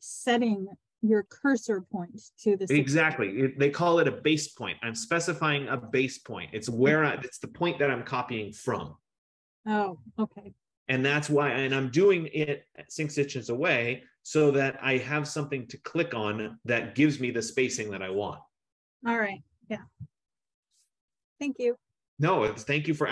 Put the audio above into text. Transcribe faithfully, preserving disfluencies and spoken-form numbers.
setting your cursor point to the exactly it, they call it a base point. I'm specifying a base point. It's where I, it's the point that I'm copying from. Oh, okay. And that's why, and I'm doing it six inches away so that I have something to click on that gives me the spacing that I want. All right. Yeah. Thank you. No, it's thank you for